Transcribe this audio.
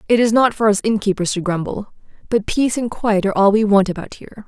It is not for us innkeepers to grumble, but peace and quiet are all we want about here.